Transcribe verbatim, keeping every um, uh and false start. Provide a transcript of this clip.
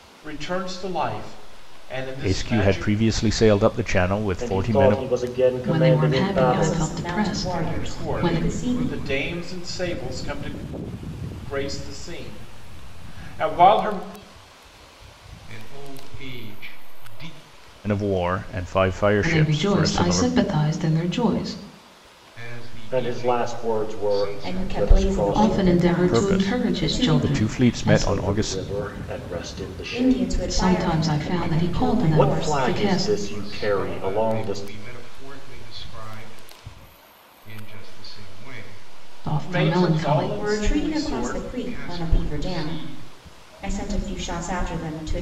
returns to life. And in this Ace Q had previously sailed up the channel with forty men. When they weren't happy, I felt depressed. When the dames and sables come to grace the scene. And while her in old age, deep men of war and five fire ships. Rejoiced, I sympathized in their joys. And his last words were, often endeavored to encourage his children. The two fleets met on August. Sometimes I found that he called to them. What flag is this you carry along this? Off the melancholy. We're retreating across the creek on a beaver dam. I sent a few shots after them to